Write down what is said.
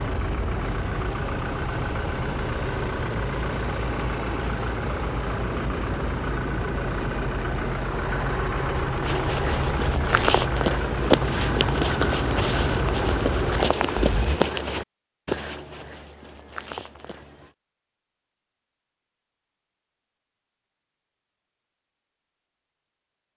(no speech)